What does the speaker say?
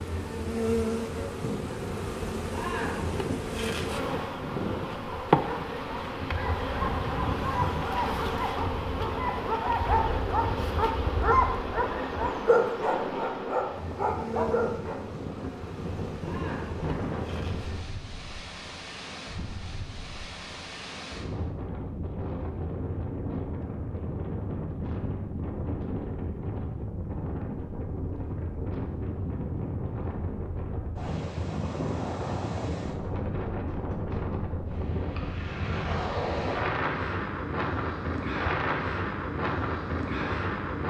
(no speech)